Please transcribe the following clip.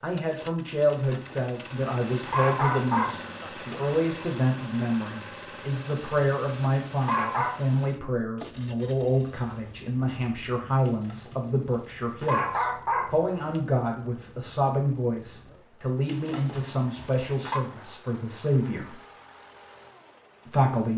I had from childhood felt that I was called to the most. The earliest event of memory is the prayer of my father at family prayers in the little old cottage in the Hampshire Highlands of the Berkshire Hills, calling on God with a sobbing voice to lead me into some special service for the Saviour. Faculty